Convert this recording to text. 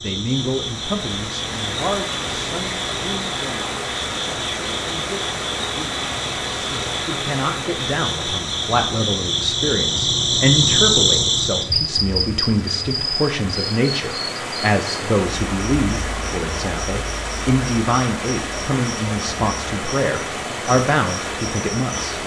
They mingle in companies in large sun-kissed gatherings. It cannot get down on a flat level of experience and interpolate itself piecemeal between distinct portions of nature, as those who believe, for example, in divine aid coming in response to prayer are bound to think it must.